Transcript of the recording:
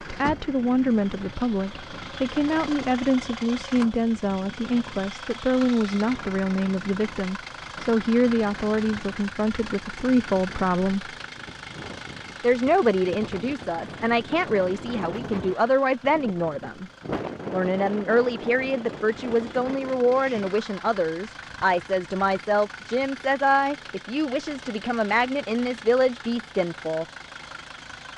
Add to the wonderment of the public, it came out in the evidence of Lucien Denzel at the inquest that Berwin was not the real name of the victim, so here the authorities were confronted with a threefold problem. There's nobody to introduce us, and I can't really see how we can do otherwise than ignore them. Learning at an early period that virtue was its only reward and a wish in others, I says to myself, Jim, says I, if you wishes to become a magnet in this village, be sinful.